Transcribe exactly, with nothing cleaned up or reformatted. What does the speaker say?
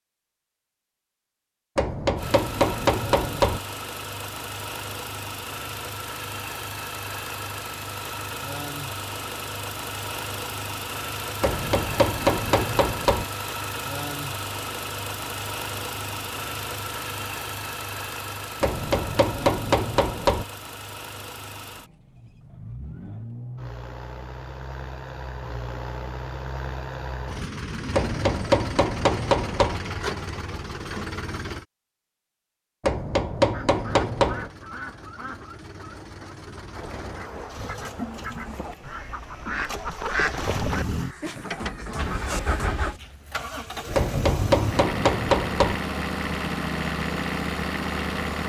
(no speech)